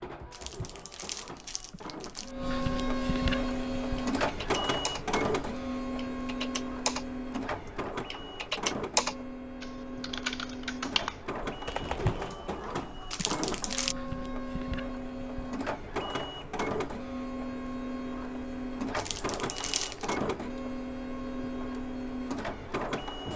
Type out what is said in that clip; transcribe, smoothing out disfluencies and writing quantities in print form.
(no speech)